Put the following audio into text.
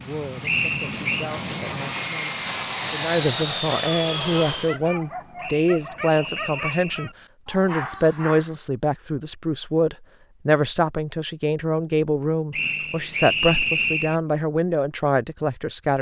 world except for themselves and their machines. But neither of them saw Anne, who, after one dazed glance of comprehension, turned and sped noiselessly back through the spruce wood, never stopping till she gained her own gable room, where she sat breathlessly down by her window and tried to collect her scattered